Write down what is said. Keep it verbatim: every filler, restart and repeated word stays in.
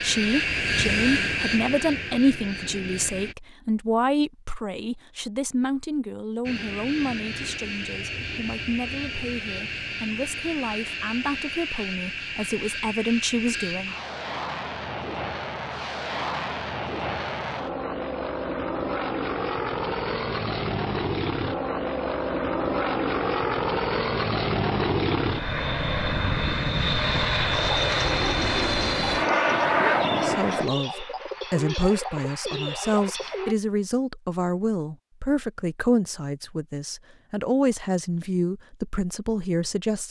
She, Jane, had never done anything for Julie's sake, and why, pray, should this mountain girl loan her own money to strangers who might never repay her and risk her life and that of her pony, as it was evident she was doing? Self-love, as imposed by us on ourselves, it is a result of our will, perfectly coincides with this, and always has in view the principle here suggested.